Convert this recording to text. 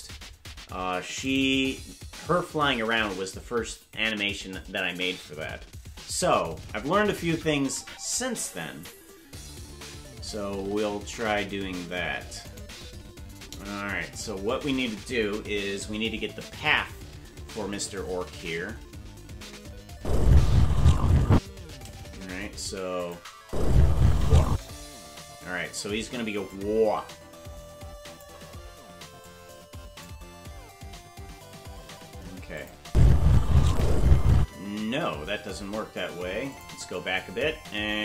Her flying around was the first animation that I made for that. So, I've learned a few things since then. So, we'll try doing that. Alright, so what we need to do is we need to get the path for Mr. Orc here. Alright, so... Alright, so he's gonna be a war. Okay. No, that doesn't work that way. Let's go back a bit, and...